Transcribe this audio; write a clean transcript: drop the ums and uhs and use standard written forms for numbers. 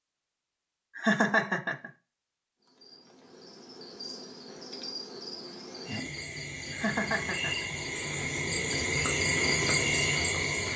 (no speech)